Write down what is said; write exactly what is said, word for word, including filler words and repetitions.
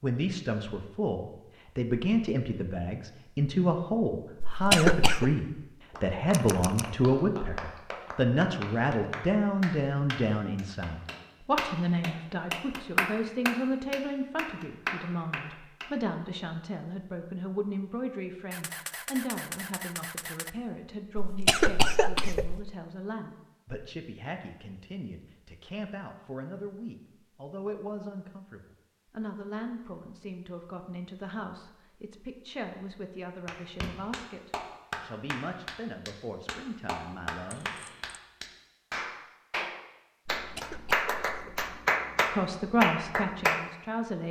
When these stumps were full, they began to empty the bags into a hole high up a tree that had belonged to a woodpecker. The nuts rattled down, down, down inside. "What in the name of Di puts all those things on the table in front of you?" he demanded. Madame de Chantelle had broken her wooden embroidery frame, and Darrell, having offered to repair it, had drawn his chair to the table that held a lamp. But Chippy Hackey continued to camp out for another week, although it was uncomfortable. Another land prawn seemed to have gotten into the house. Its picked shell was with the other rubbish in the basket. "Shall be much thinner before springtime, my love." Across the grass, catching his trouser leg,